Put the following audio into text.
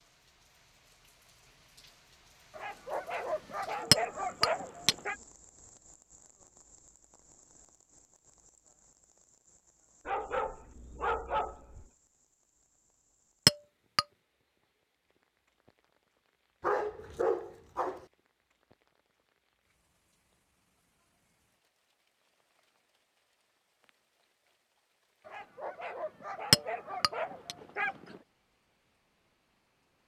(no speech)